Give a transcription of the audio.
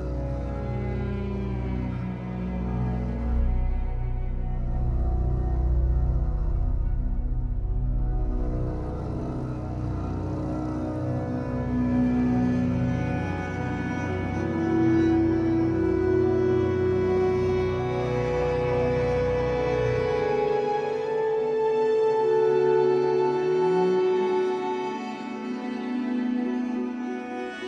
(no speech)